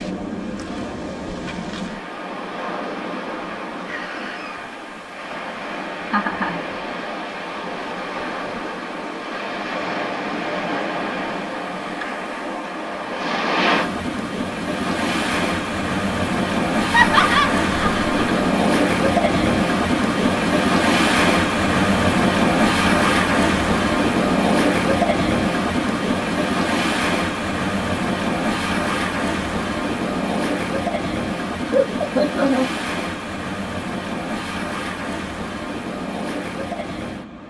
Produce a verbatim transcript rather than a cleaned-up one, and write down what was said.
(no speech)